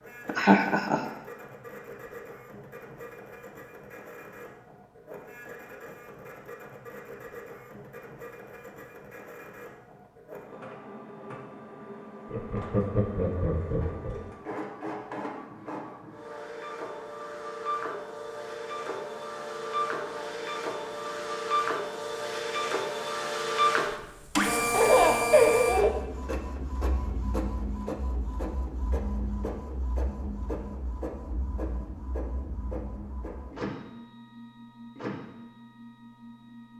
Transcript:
(no speech)